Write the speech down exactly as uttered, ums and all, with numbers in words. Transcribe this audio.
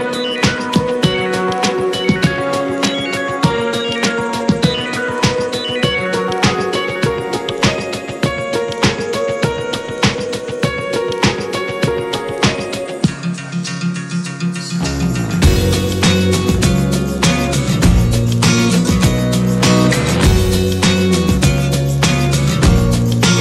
(no speech)